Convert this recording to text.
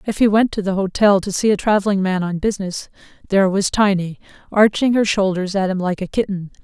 If he went to the hotel to see a traveling man on business, there was Tiny, arching her shoulders at him like a kitten.